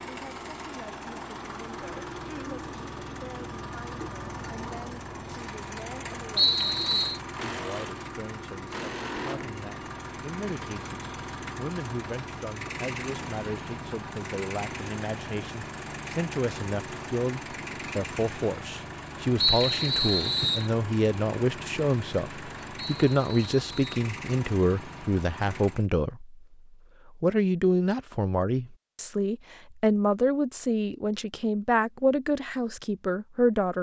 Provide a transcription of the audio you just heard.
We had something like Mr. Kalimbo, because she was there behind her, and then she would land on the right foot. In the light of strange circumstances causing that, in many cases, women who ventured on hazardous matters did so because they lacked an imagination sensuous enough to wield their full force. She was polishing tools, and though he had not wished to show himself, he could not resist speaking into her through the half-open door. "What are you doing that for, Marty?" And mother would see when she came back what a good housekeeper her daughter